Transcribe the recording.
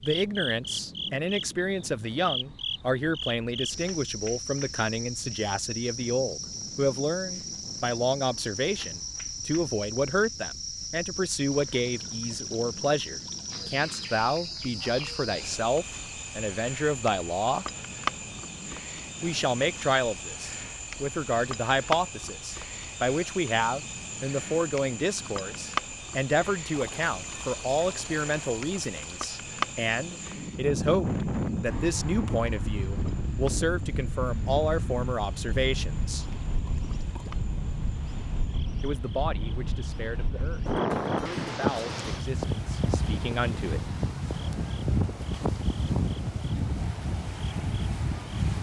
The ignorance and inexperience of the young are here plainly distinguishable from the cunning and sagacity of the old, who have learned, by long observation, to avoid what hurt them, and to pursue what gave ease or pleasure. Canst thou be judge for thyself, and avenger of thy law? We shall make trial of this, with regard to the hypothesis, by which we have, in the foregoing discourse, endeavored to account for all experimental reasonings, and it is hoped that this new point of view will serve to confirm all our former observations. It was the body which despaired of the earth, heard the bowels of existence speaking unto it.